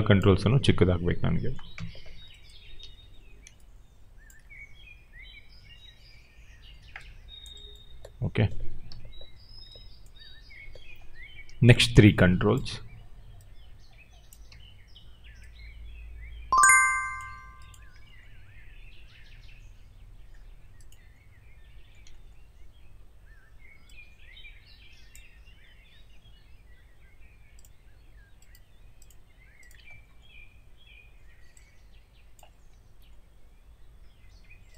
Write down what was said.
ಕಂಟ್ರೋಲ್ಸನ್ನು ಚಿಕ್ಕದಾಗಬೇಕು ನನಗೆ. Okay, next 3 controls.